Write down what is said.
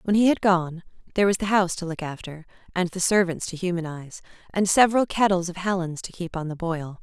When he had gone, there was the house to look after, and the servants to humanize, and several kettles of Helen's to keep on the boil.